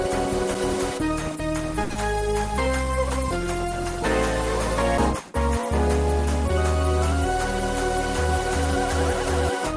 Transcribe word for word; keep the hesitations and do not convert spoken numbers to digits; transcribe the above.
(no speech)